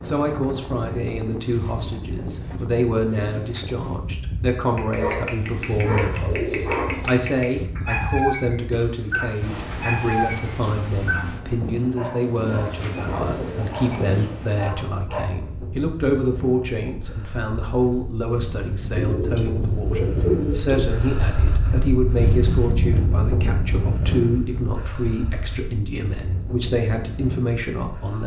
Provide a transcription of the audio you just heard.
So I caused Friday and the two hostages, for they were now discharged, their comrades having performed their promise. I caused them to go to the cage and bring up the 5 men, pinioned as they were to the bower, and keep them there till I came. He looked over the 4 chains and found the whole lower studding sail towing in the water. Certain, he added, that he would make his fortune by the capture of 2, if not 3, extra India men, which they had information of on